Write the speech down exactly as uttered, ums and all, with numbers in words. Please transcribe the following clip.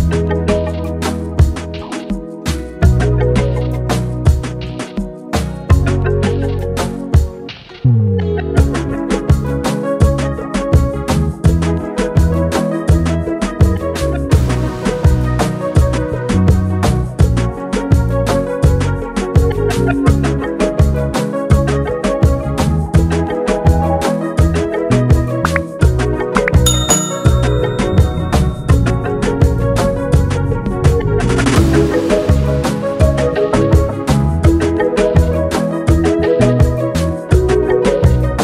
(no speech)